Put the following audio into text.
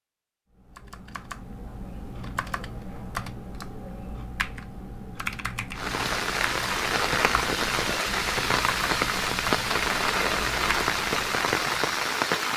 (no speech)